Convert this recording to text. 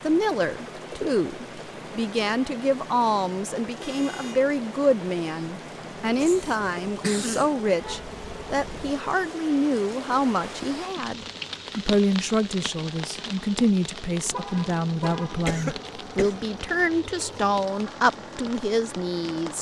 The miller, too, began to give alms and became a very good man, and in time grew so rich that he hardly knew how much he had. Napoleon shrugged his shoulders and continued to pace up and down without replying. Will be turned to stone up to his knees.